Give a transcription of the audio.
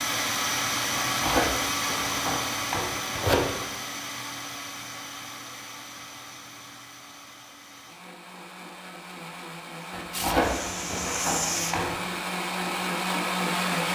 (no speech)